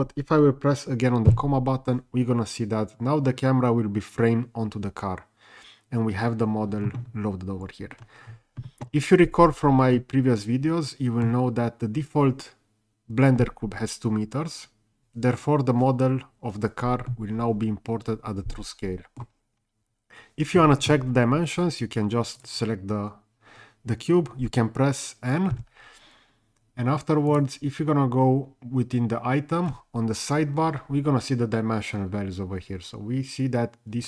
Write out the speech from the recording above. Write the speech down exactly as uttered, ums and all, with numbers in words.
But if I will press again on the comma button, we're gonna see that now the camera will be framed onto the car and we have the model loaded over here. If you recall from my previous videos, you will know that the default Blender cube has two meters. Therefore, the model of the car will now be imported at the true scale. If you want to check the dimensions, you can just select the, the cube, you can press N. And afterwards, if you're gonna go within the item on the sidebar, we're gonna see the dimensional values over here. So we see that this